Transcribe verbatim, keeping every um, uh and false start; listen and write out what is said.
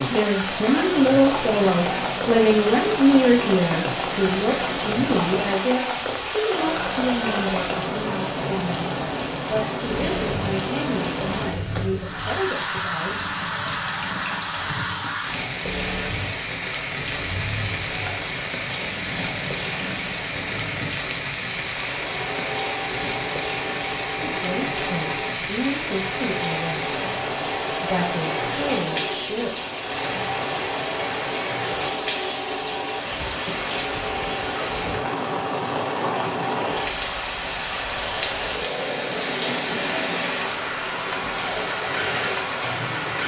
There is one little fellow living right near here who looks to me as if he wants to remember all my family, but he isn't my family like you have told us about. A great cat and his people left, but they stayed short.